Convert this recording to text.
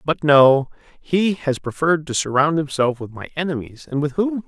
But no, he has preferred to surround himself with my enemies, and with whom